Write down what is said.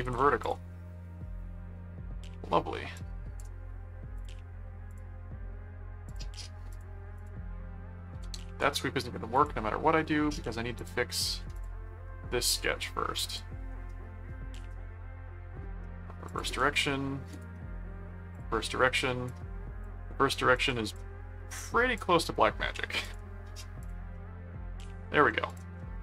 Even vertical. Lovely. That sweep isn't going to work no matter what I do, because I need to fix this sketch first. Reverse direction. Reverse direction. Reverse direction is pretty close to black magic. There we go.